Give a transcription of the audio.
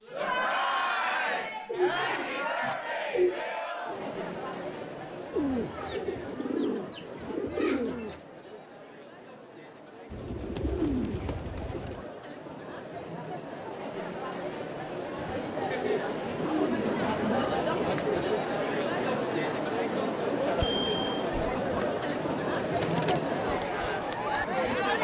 Surprise! Happy birthday, Bill!